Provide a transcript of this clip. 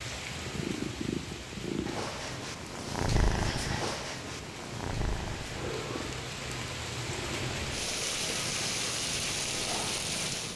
(no speech)